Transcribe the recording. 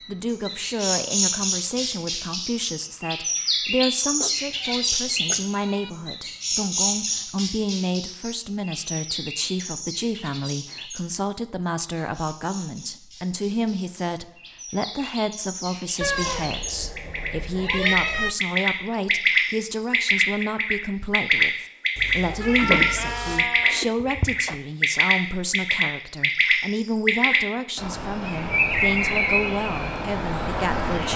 The Duke of Shi, in a conversation with Confucius, said, "There are some straightforward persons in my neighborhood." Dong Gong, on being made first minister to the chief of the Ji family, consulted the master about government, and to him he said, "Let the heads of offices be heads. If he be not personally upright, his directions will not be complied with. Let a leader," said he, "show rectitude in his own personal character, and even without directions from him, things will go well, heaven beget virtue."